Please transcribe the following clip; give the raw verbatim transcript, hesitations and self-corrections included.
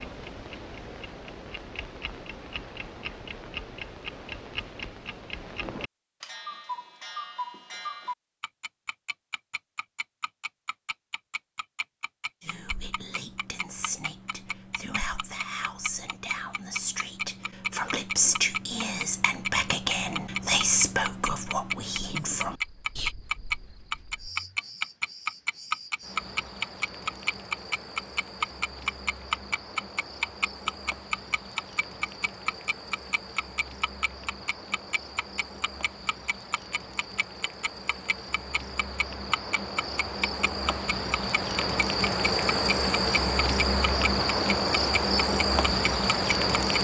It leaked and sneaked throughout the house and down the street, from lips to ears and back again. They spoke of what we hid from you.